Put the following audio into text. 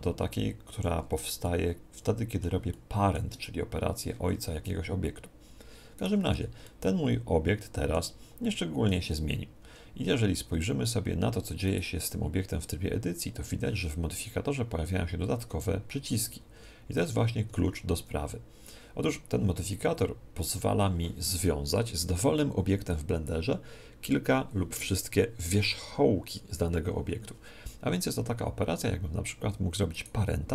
do takiej, która powstaje wtedy, kiedy robię parent, czyli operację ojca jakiegoś obiektu. W każdym razie, ten mój obiekt teraz nieszczególnie się zmienił. I jeżeli spojrzymy sobie na to, co dzieje się z tym obiektem w trybie edycji, to widać, że w modyfikatorze pojawiają się dodatkowe przyciski. I to jest właśnie klucz do sprawy. Otóż ten modyfikator pozwala mi związać z dowolnym obiektem w Blenderze kilka lub wszystkie wierzchołki z danego obiektu. A więc jest to taka operacja, jakbym na przykład mógł zrobić parenta